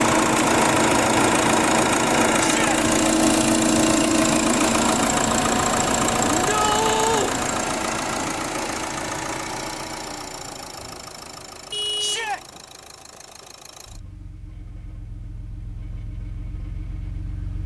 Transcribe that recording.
(no speech)